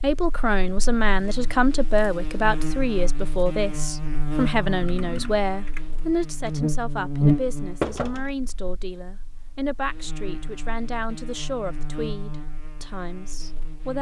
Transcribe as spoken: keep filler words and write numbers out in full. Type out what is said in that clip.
Abel Crone was a man that had come to Berwick about three years before this, from heaven only knows where, and had set himself up in a business as a marine store dealer in a back street which ran down to the shore of the Tweed. Times